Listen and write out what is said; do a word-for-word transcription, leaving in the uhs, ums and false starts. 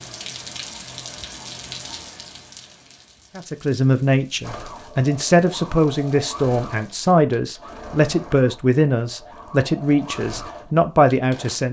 Cataclysm of nature, and instead of supposing this storm outside us, let it burst within us, let it reach us, not by the outer sense